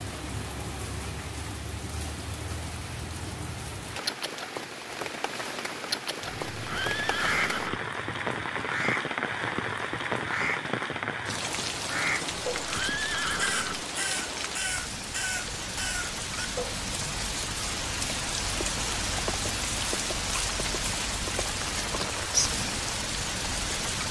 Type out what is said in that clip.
(no speech)